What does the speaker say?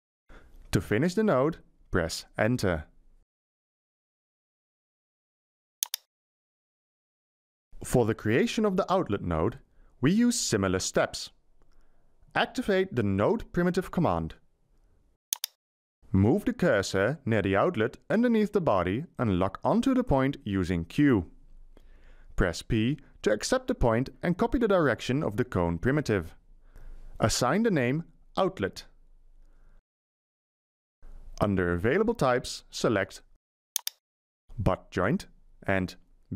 To finish the note, press Enter. For the creation of the outlet node, we use similar steps. Activate the node primitive command. Move the cursor near the outlet underneath the body and lock onto the point using Q. Press P to accept the point and copy the direction of the cone primitive. Assign the name Outlet. Under Available Types, select Butt Joint and